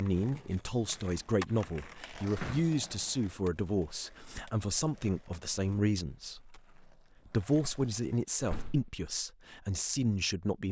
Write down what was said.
In Tolstoy's great novel, he refused to sue for a divorce, and for something of the same reasons. Divorce was in itself impious, and sin should not be